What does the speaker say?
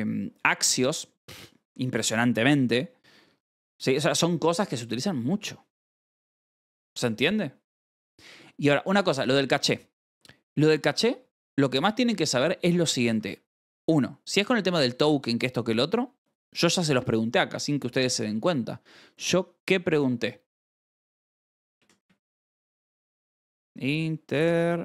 Axios, impresionantemente. ¿Sí? O sea, son cosas que se utilizan mucho. ¿Se entiende? Y ahora, una cosa, lo del caché. Lo del caché, lo que más tienen que saber es lo siguiente. 1, si es con el tema del token, que esto, que el otro, yo ya se los pregunté acá, sin que ustedes se den cuenta. ¿Yo qué pregunté?